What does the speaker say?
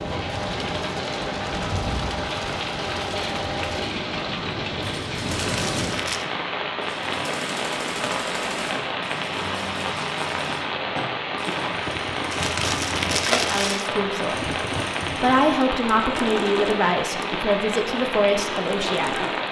But I hope to mock a community with a rise for a visit to the forest of Oceania.